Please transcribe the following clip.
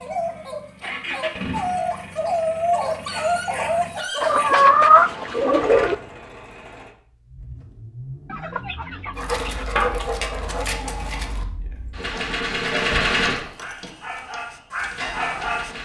(no speech)